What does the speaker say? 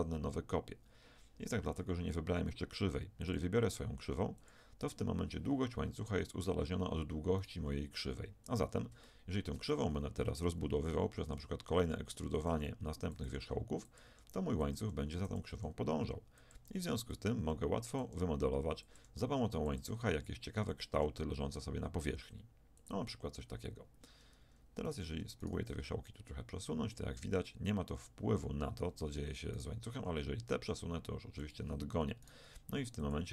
żadne nowe kopie. Jest tak dlatego, że nie wybrałem jeszcze krzywej. Jeżeli wybiorę swoją krzywą, to w tym momencie długość łańcucha jest uzależniona od długości mojej krzywej. A zatem, jeżeli tą krzywą będę teraz rozbudowywał przez na przykład kolejne ekstrudowanie następnych wierzchołków, to mój łańcuch będzie za tą krzywą podążał. I w związku z tym mogę łatwo wymodelować za pomocą łańcucha jakieś ciekawe kształty leżące sobie na powierzchni. No, na przykład coś takiego. Teraz jeżeli spróbuję te wierzchołki tu trochę przesunąć, to jak widać nie ma to wpływu na to, co dzieje się z łańcuchem, ale jeżeli te przesunę, to już oczywiście nadgonię. No i w tym momencie